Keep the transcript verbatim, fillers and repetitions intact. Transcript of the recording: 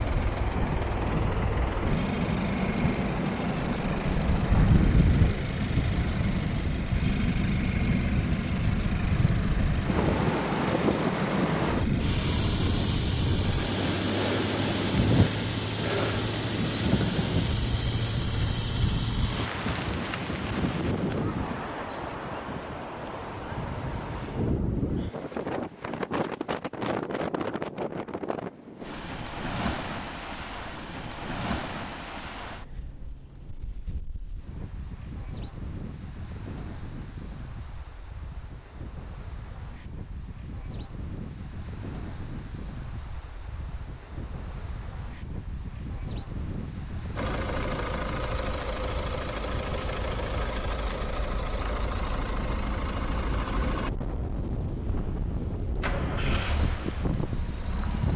(no speech)